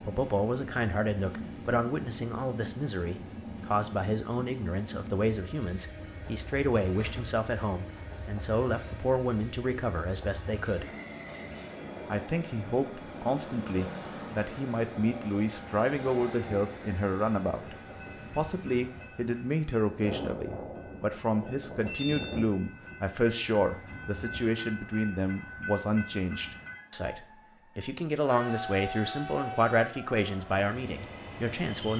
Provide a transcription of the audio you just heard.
Popopo was a kind hearted knook, but on witnessing all this misery, caused by his own ignorance of the ways of humans, he straightway wished himself at home, and so left the poor women to recover as best they could. I think he hoped constantly that he might meet Louise driving over the hills in her runabout. Possibly he did meet her occasionally, but from his continued gloom I felt sure the situation between them was unchanged. If you can get along this way through simple and quadratic equations by our meeting, your chance will